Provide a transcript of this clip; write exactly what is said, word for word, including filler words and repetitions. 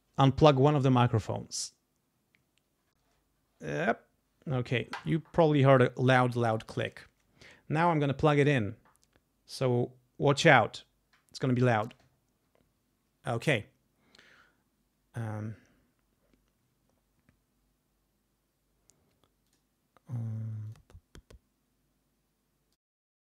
unplug one of the microphones. Yep. Okay, you probably heard a loud, loud click. Now I'm going to plug it in. So watch out. It's going to be loud. Okay. Um, um,